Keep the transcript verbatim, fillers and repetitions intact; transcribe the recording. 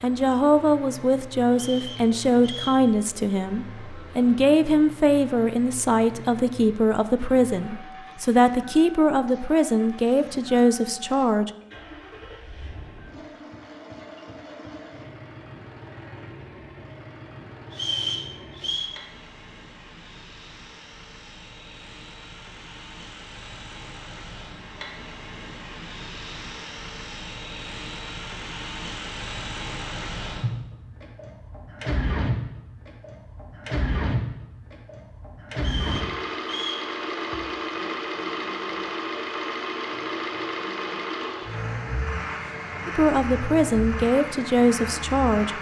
And Jehovah was with Joseph, and showed kindness to him, and gave him favor in the sight of the keeper of the prison, so that the keeper of the prison gave to Joseph's charge of the prison gave to Joseph's charge